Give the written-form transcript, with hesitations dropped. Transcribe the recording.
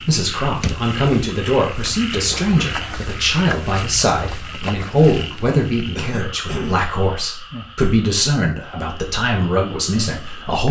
Mrs. Croft, on coming to the door, perceived a stranger with a child by his side in an old, weather-beaten carriage with a black horse. Could be discerned about the time Rugg was missing a